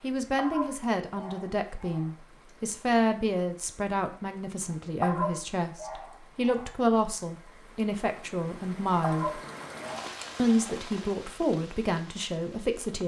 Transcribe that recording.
He was bending his head under the deck beam, his fair beard spread out magnificently over his chest. He looked colossal, ineffectual and mild. The hands that he brought forward began to show a fixity